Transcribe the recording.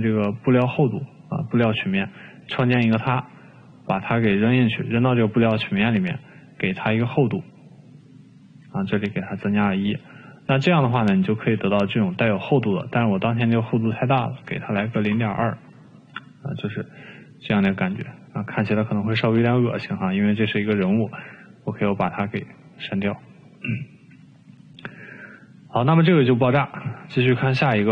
这个布料厚度啊，布料曲面，创建一个它，把它给扔进去，扔到这个布料曲面里面，给它一个厚度啊，这里给它增加了1。那这样的话呢，你就可以得到这种带有厚度的，但是我当前这个厚度太大了，给它来个0.2啊，就是这样的感觉啊，看起来可能会稍微有点恶心哈，因为这是一个人物。OK， 我把它给删掉。好，那么这个就爆炸，继续看下一个。